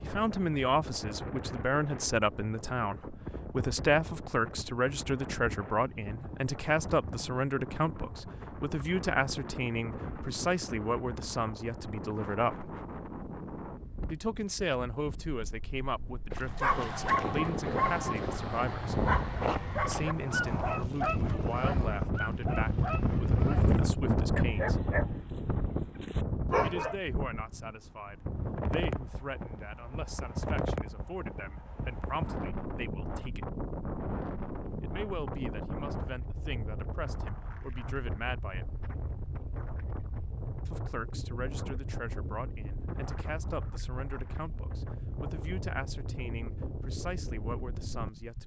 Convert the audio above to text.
He found him in the offices which the Baron had set up in the town, with a staff of clerks to register the treasure brought in and to cast up the surrendered account books, with a view to ascertaining precisely what were the sums yet to be delivered up. They took in sail and hove to as they came up with the drifting boats laden to capacity with survivors. At the same instant, the lute with a wild laugh bounded backward, with a movement as swift as Cain's. It is they who are not satisfied. They who threaten that unless satisfaction is afforded them, and promptly, they will take it. It may well be that he must vent the thing that oppressed him, or be driven mad by it. Of clerks to register the treasure brought in, and to cast up the surrendered account books, with a view to ascertaining precisely what were the sums yet to